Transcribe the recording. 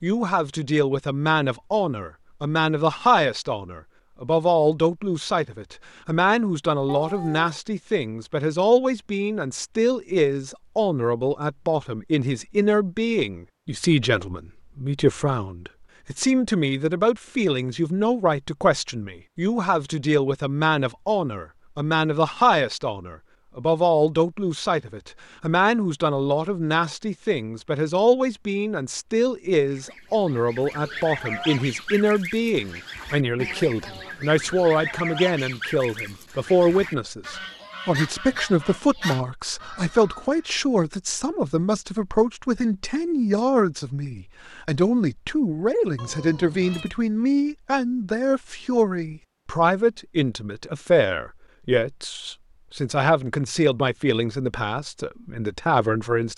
You have to deal with a man of honor, a man of the highest honor. Above all, don't lose sight of it. A man who's done a lot of nasty things, but has always been and still is honorable at bottom, in his inner being. You see, gentlemen, Mitya frowned. It seemed to me that about feelings you've no right to question me. You have to deal with a man of honor, a man of the highest honor. Above all, don't lose sight of it. A man who's done a lot of nasty things, but has always been and still is honorable at bottom, in his inner being. I nearly killed him, and I swore I'd come again and kill him, before witnesses. On inspection of the footmarks, I felt quite sure that some of them must have approached within 10 yards of me, and only 2 railings had intervened between me and their fury. Private, intimate affair. Yet, since I haven't concealed my feelings in the past, in the tavern, for instance,